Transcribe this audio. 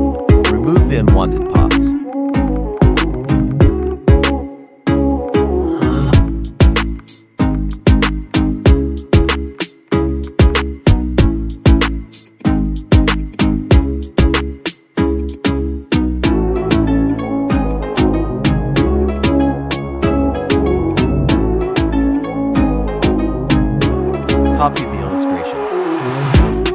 Remove the unwanted pots. Copy the illustration.